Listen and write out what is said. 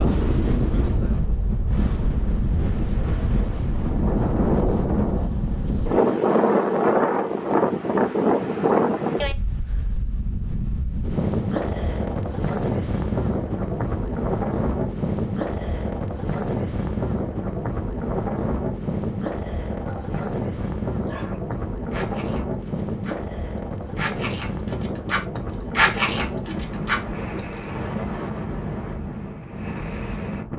(no speech)